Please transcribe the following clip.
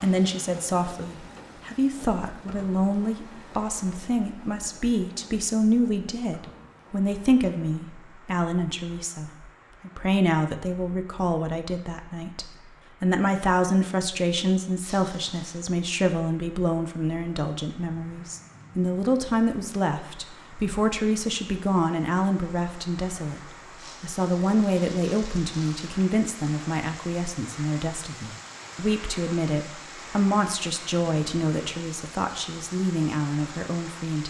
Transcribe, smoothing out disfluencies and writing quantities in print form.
And then she said softly, "Have you thought what a lonely, awesome thing it must be to be so newly dead? When they think of me, Alan and Teresa, I pray now that they will recall what I did that night, and that my 1,000 frustrations and selfishnesses may shrivel and be blown from their indulgent memories. In the little time that was left, before Teresa should be gone and Alan bereft and desolate, I saw the one way that lay open to me to convince them of my acquiescence in their destiny. I weep to admit it, a monstrous joy to know that Teresa thought she was leaving Alan of her own free intention.